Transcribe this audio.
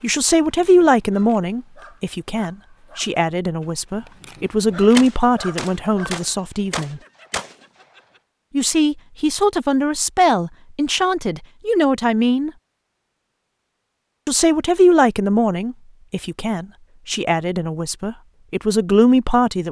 You shall say whatever you like in the morning, if you can, she added in a whisper. It was a gloomy party that went home through the soft evening. You see, he's sort of under a spell, enchanted, you know what I mean. You shall say whatever you like in the morning, if you can, she added in a whisper. It was a gloomy party that